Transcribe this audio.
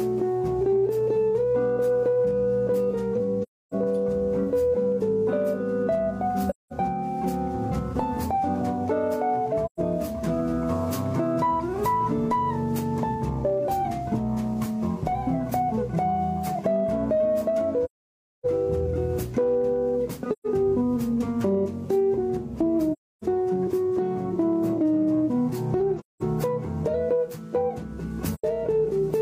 (no speech)